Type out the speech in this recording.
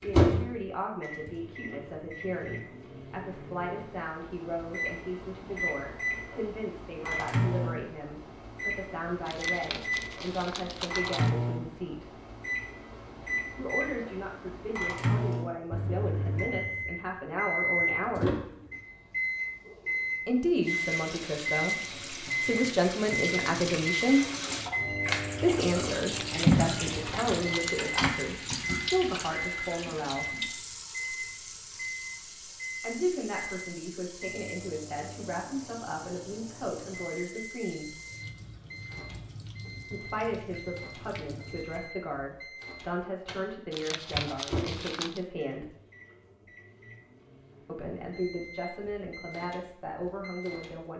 The obscurity augmented the acuteness of his hearing. At the slightest sound, he rose and hastened to the door, convinced they were about to liberate him. But the sound died away, and Dantes sank again into his seat. Your orders do not forbid me telling you what I must know in 10 minutes, in half an hour, or an hour. Indeed, said Monte Cristo. So this gentleman is an academician? This answer, and especially the tone in which it was uttered, filled the heart of Paul Morrel. And who can that person be who has taken it into his head to wrap himself up in a blue coat embroidered with green? In spite of his repugnance to address the guard, Dantes turned to the nearest gendarme and taking his hand, open, and through the jessamine and clematis that overhung the window one